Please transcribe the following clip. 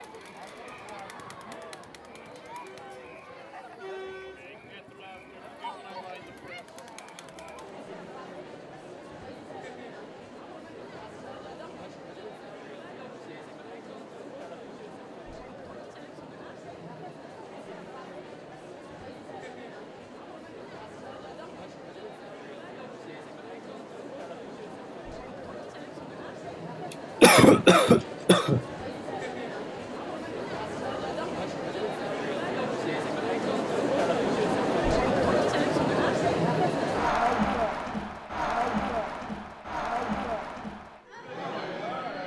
(no speech)